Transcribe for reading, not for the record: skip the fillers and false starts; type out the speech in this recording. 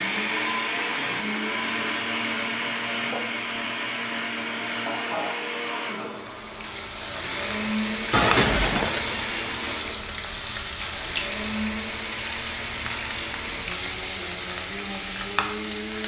(no speech)